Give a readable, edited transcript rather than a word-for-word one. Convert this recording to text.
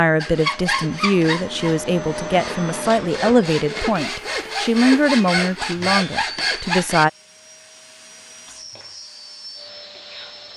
a bit of distant view that she was able to get from a slightly elevated point, she lingered a moment or two longer to decide